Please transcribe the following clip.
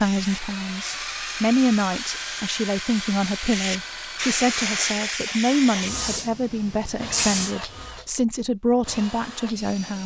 £1,000. Many a night, as she lay thinking on her pillow, she said to herself that no money had ever been better expended, since it had brought him back to his own house.